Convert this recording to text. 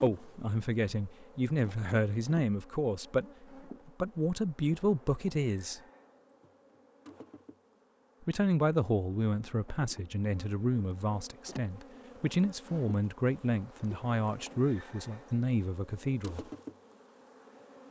Oh, I'm forgetting. You've never heard his name, of course, but what a beautiful book it is! Returning by the hall, we went through a passage and entered a room of vast extent, which in its form and great length and high-arched roof was like the nave of a cathedral.